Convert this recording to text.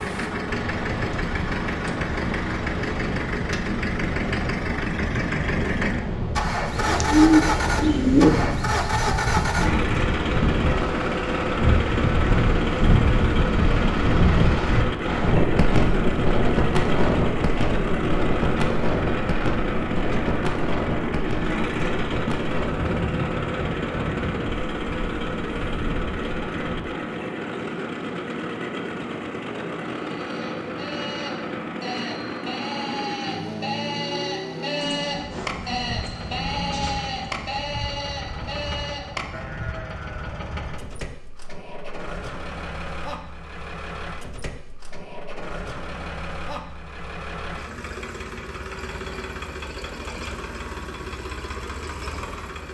(no speech)